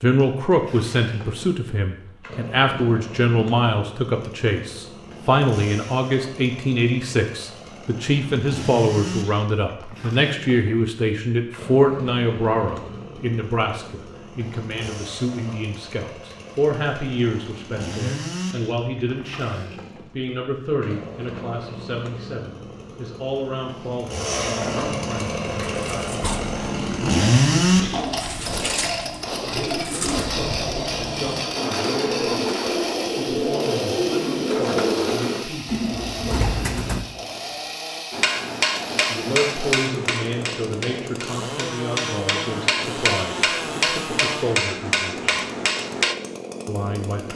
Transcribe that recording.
General Crook was sent in pursuit of him, and afterwards General Miles took up the chase. Finally, in August 1886, the chief and his followers were rounded up. The next year he was stationed at Fort Niobrara in Nebraska in command of the Sioux Indian Scouts. 4 happy years were spent there, and while he didn't shine, being number 30 in a class of 77, his all-around qualities showed a nature constantly on guard against surprise, typical soldier. Blind by